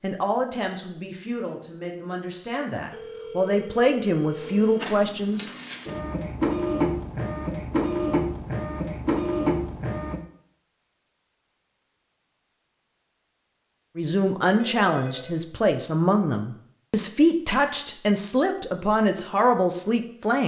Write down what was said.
and all attempts would be futile to make them understand that, while they plagued him with futile questions. Resume unchallenged his place among them. His feet touched and slipped upon its horrible sleek flame.